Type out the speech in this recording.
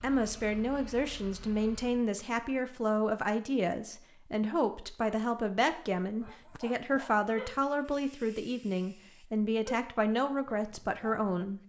Emma spared no exertions to maintain this happier flow of ideas, and hoped, by the help of backgammon, to get her father tolerably through the evening, and be attacked by no regrets but her own.